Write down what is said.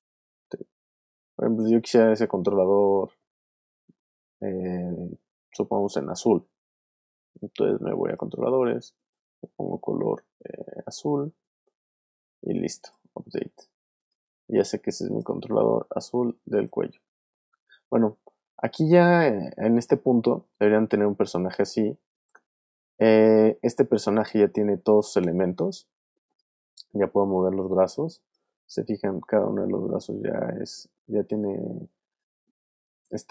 Pues yo quisiera ese controlador, supongamos en azul. Entonces me voy a controladores, le pongo color azul y listo, update. Ya sé que ese es mi controlador azul del cuello. Bueno, aquí ya en este punto deberían tener un personaje así. Este personaje ya tiene todos sus elementos. Ya puedo mover los brazos. Se fijan, cada uno de los brazos ya tiene